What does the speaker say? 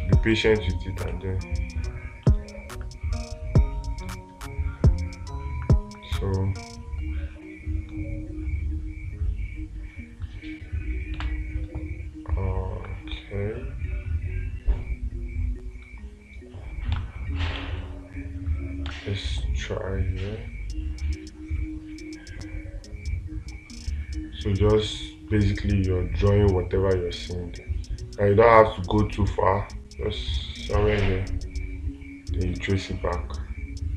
be patient with it, and then so okay. Let's try here. So just basically you're drawing whatever you're seeing there. Now you don't have to go too far, just somewhere here, then you trace it back.